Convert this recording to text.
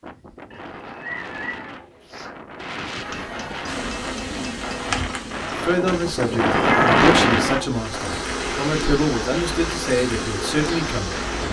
Afraid of the subject, unfortunately such a monster. Homo Turtle was understood to say that he would certainly come.